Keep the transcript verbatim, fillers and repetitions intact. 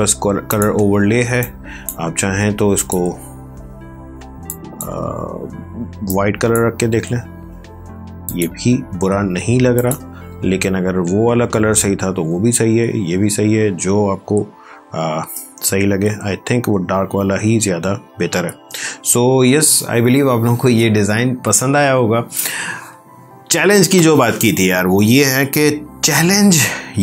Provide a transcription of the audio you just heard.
बस colour overlay है। आप चाहें तो इसको वाइट कलर रख के देख लें, ये भी बुरा नहीं लग रहा। लेकिन अगर वो वाला कलर सही था तो वो भी सही है, ये भी सही है, जो आपको आ, सही लगे। आई थिंक वो डार्क वाला ही ज़्यादा बेहतर है। सो यस, आई बिलीव आप लोगों को ये डिज़ाइन पसंद आया होगा। चैलेंज की जो बात की थी यार, वो ये है कि चैलेंज